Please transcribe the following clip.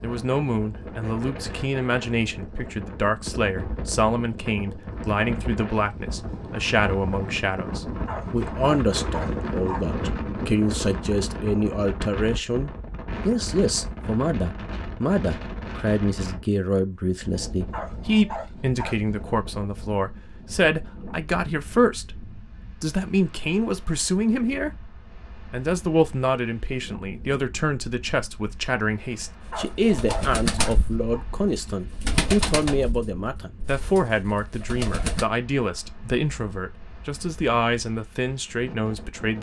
There was no moon, and Lelouch's keen imagination pictured the Dark Slayer, Solomon Kane, gliding through the blackness, a shadow among shadows. We understand all that. Can you suggest any alteration? Yes, for murder. Murder, cried Mrs. Gilroy breathlessly. He, indicating the corpse on the floor, said, I got here first. Does that mean Kane was pursuing him here? And as the wolf nodded impatiently, the other turned to the chest with chattering haste. She is the aunt of Lord Coniston. Who told me about the matter? That forehead marked the dreamer, the idealist, the introvert, just as the eyes and the thin, straight nose betrayed